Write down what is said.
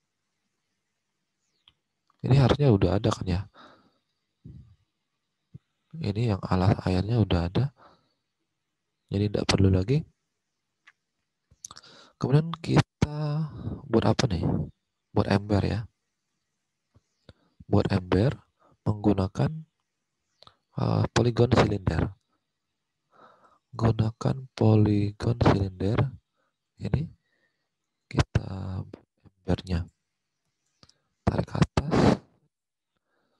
Ini harusnya udah ada kan ya. Ini yang alas airnya udah ada. Jadi tidak perlu lagi. Kemudian kita buat apa nih? Buat ember ya. Buat ember menggunakan poligon silinder. Gunakan poligon silinder. Ini kita embernya. Tarik ke atas.